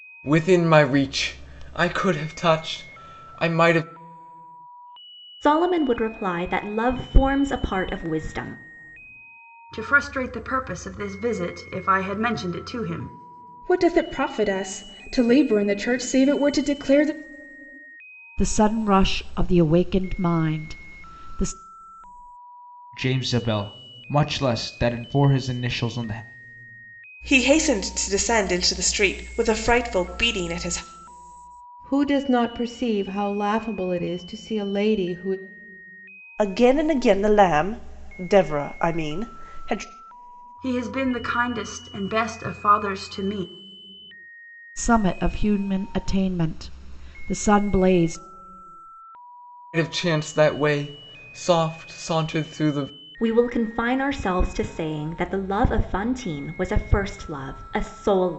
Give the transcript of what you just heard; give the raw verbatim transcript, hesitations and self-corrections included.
Within my reach, I could have touched, I might have. Solomon would reply that love forms a part of wisdom. To frustrate the purpose of this visit, if I had mentioned it to him. What doth it profit us to labor in the church, save it were to declare the the sudden rush of the awakened mind, the James Zabel, much less that it bore his initials on the head. He hastened to descend into the street with a frightful beating at his heart. Who does not perceive how laughable it is to see a lady who... Again and again the lamb, Deborah, I mean, had... He has been the kindest and best of fathers to me. Summit of human attainment, the sun blazed. Might have chanced that way, soft sauntered through the... We will confine ourselves to saying that the love of Fantine was a first love, a soul